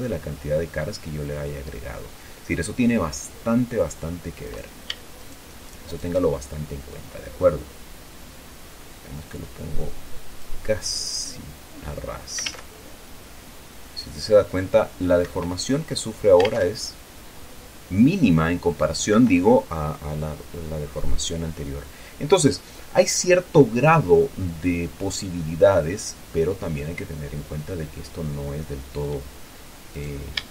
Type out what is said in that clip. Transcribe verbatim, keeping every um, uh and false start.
de la cantidad de caras que yo le haya agregado. Es decir, eso tiene bastante, bastante que ver. Eso téngalo bastante en cuenta, ¿de acuerdo? Vemos que lo pongo casi a ras. Si usted se da cuenta, la deformación que sufre ahora es mínima en comparación, digo, a, a la, la deformación anterior. Entonces, hay cierto grado de posibilidades, pero también hay que tener en cuenta de que esto no es del todo eh,